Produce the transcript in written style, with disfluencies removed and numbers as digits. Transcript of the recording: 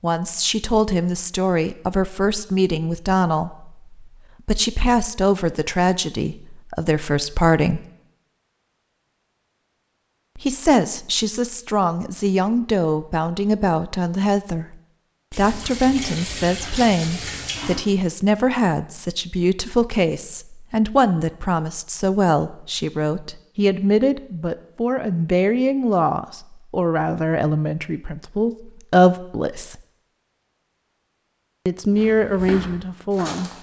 Once she told him the story of her first meeting with Donal, but she passed over the tragedy of their first parting. He says she's as strong as a young doe bounding about on the heather. Dr. Benton says plain that he has never had such a beautiful case, and one that promised so well, she wrote. He admitted but for unvarying laws, or rather elementary principles, of bliss. Its mere arrangement of form